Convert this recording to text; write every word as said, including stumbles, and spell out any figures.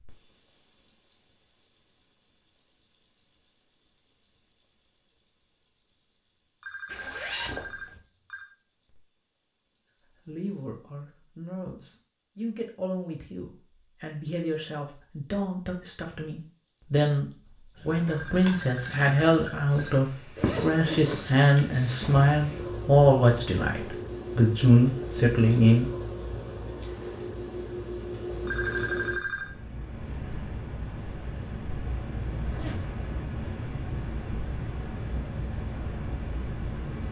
Liver or nerves. You get along with you and behave yourself. Don't talk stuff to me. Then, when the princess had held out a precious hand and smiled, all was delight. The June settling in.